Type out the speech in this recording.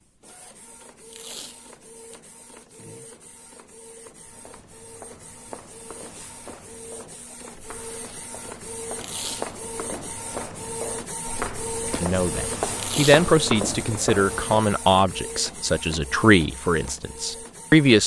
Know them. He then proceeds to consider common objects, such as a tree, for instance. Previous